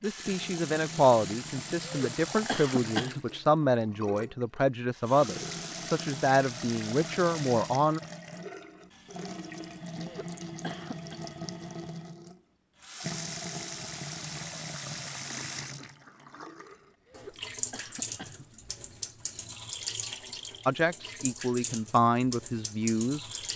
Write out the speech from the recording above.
This species of inequality consists in the different privileges which some men enjoy to the prejudice of others, such as that of being richer, more honored, objects equally confined with his views,